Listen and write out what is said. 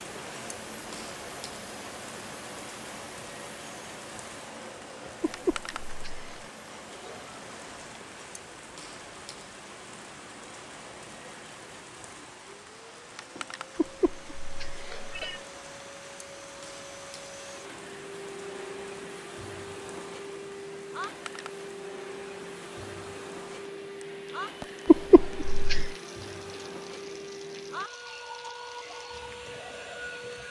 (no speech)